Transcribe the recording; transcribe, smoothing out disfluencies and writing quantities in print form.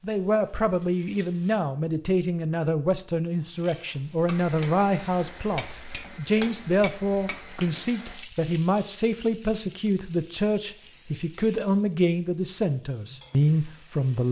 They were probably even now meditating another Western insurrection or another Rye House Plot. James therefore conceived that he might safely persecute the Church if he could only gain the Dissenters, being from the